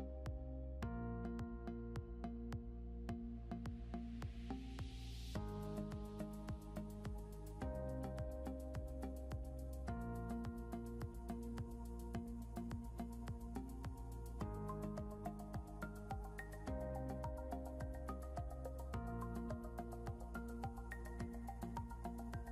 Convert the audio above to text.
(no speech)